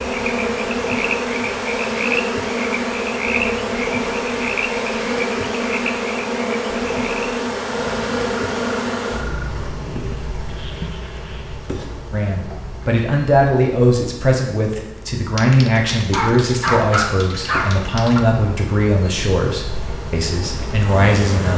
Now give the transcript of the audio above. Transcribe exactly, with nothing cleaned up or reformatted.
But it undoubtedly owes its present width to the grinding action of the irresistible icebergs and the piling up of debris on the shores, faces, and rises in